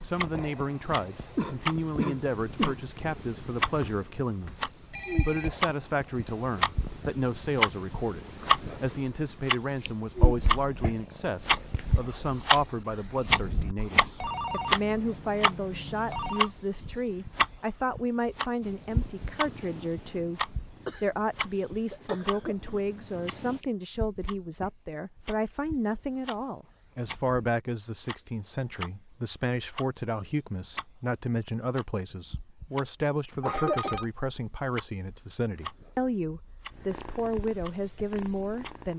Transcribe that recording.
Some of the neighboring tribes continually endeavor to purchase captives for the pleasure of killing them, but it is satisfactory to learn that no sales are recorded, as the anticipated ransom was always largely in excess of the sums offered by the bloodthirsty natives. If the man who fired those shots used this tree, I thought we might find an empty cartridge or two. There ought to be at least some broken twigs or something to show that he was up there, but I find nothing at all. As far back as the 16th century, the Spanish forts at Alhucemas, not to mention other places, were established for the purpose of repressing piracy in its vicinity. I tell you, this poor widow has given more than